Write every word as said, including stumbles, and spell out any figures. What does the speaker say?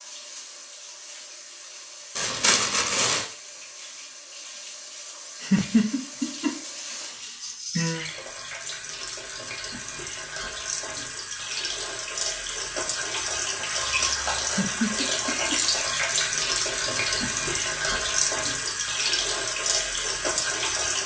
(no speech)